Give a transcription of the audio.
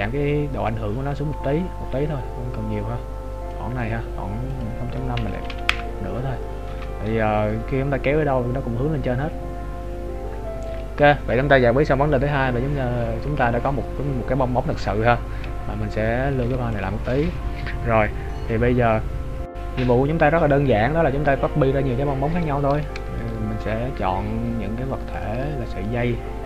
giảm cái độ ảnh hưởng của nó xuống một tí thôi, không cần nhiều ha, khoảng này ha, khoảng 0.5 là đẹp, nửa thôi. Bây giờ khi chúng ta kéo ở đâu nó cũng hướng lên trên hết. Ok, vậy chúng ta giải quyết xong vấn đề thứ hai, và chúng ta đã có một cái bong bóng thật sự ha, và mình sẽ lưu cái file này lại một tí. Rồi thì bây giờ nhiệm vụ của chúng ta rất là đơn giản, đó là chúng ta copy ra nhiều cái bong bóng khác nhau thôi. Mình sẽ chọn những cái vật thể là sợi dây